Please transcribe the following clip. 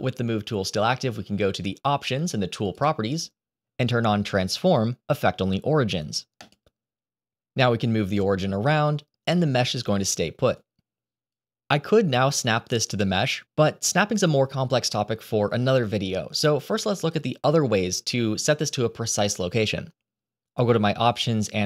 with the move tool still active, we can go to the options and the tool properties and turn on transform affect only origins. Now we can move the origin around and the mesh is going to stay put. I could now snap this to the mesh, but snapping's a more complex topic for another video. So first let's look at the other ways to set this to a precise location. I'll go to my options and